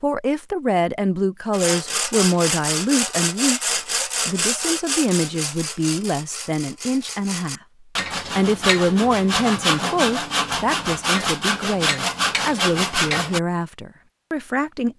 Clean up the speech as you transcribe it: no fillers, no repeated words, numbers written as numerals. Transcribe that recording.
For if the red and blue colors were more dilute and weak, the distance of the images would be less than 1.5 inches. And if they were more intense and full, that distance would be greater, as will appear hereafter. Refracting